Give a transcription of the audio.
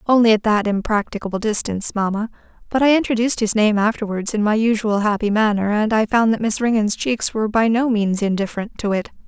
Only at that impracticable distance, Mamma, but I introduced his name afterwards in my usual happy manner, and I found that Miss Ringan's cheeks were by no means indifferent to it.